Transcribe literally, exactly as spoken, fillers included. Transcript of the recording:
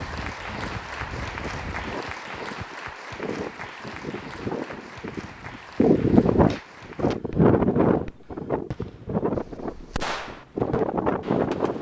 (no speech)